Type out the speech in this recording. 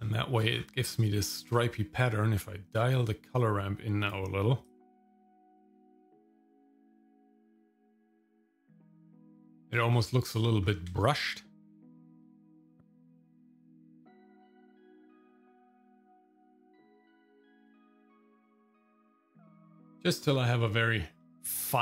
And that way it gives me this stripy pattern. If I dial the color ramp in now a little. It almost looks a little bit brushed. Just till I have a very fine